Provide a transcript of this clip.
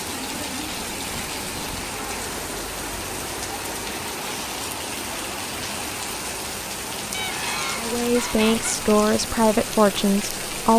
Highways, banks, stores, private fortunes, all